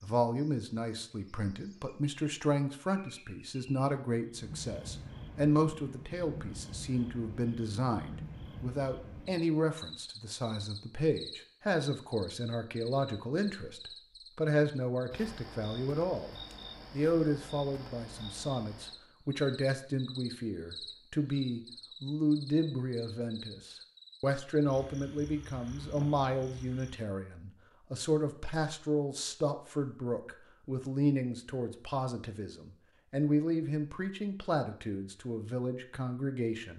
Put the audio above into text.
The volume is nicely printed, but Mr. Strang's frontispiece is not a great success, and most of the tailpieces seem to have been designed without any reference to the size of the page. Has, of course, an archaeological interest, but has no artistic value at all. The ode is followed by some sonnets, which are destined, we fear, to be ludibria ventis. Westren ultimately becomes a mild Unitarian, a sort of pastoral Stopford Brooke with leanings towards positivism, and we leave him preaching platitudes to a village congregation